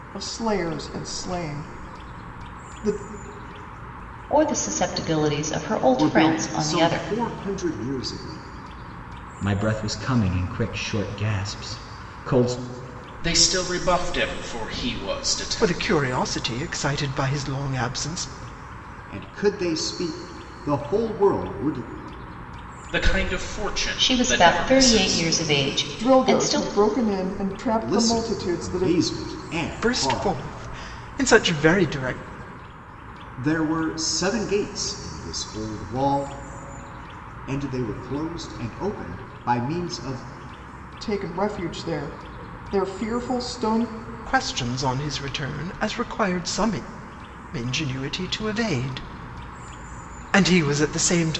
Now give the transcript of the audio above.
of slayers and slain. Or the susceptibilities of her old friends on the other. 400 years ago. My breath was coming in quick, short gasps. They still rebuffed him, for he was detected. With a curiosity excited by his long absence. And could they speak, the whole world would... The kind of fortune. She was about 38 years of age, and still broken in and trapped the multitudes that have burst forth in such very direct. There were 7 gates in this old wall, and they were closed and opened by means of taken refuge there. Their fearful stone questions on his return as required some ingenuity to evade. And he was at the same time